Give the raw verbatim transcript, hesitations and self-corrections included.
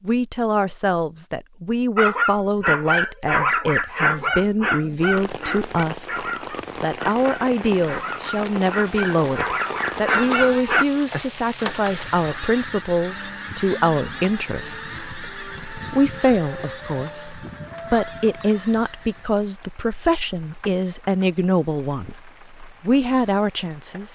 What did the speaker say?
we tell ourselves that we will follow the light as it has been revealed to us, that our ideals shall never be lowered, that we will refuse to sacrifice our principles to our interests. We fail, of course, but it is not because the profession is an ignoble one. We had our chances,